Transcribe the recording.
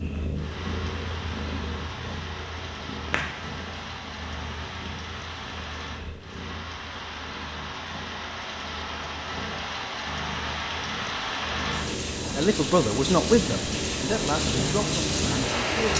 Their little brother was not with them, and at last he dropped on the sand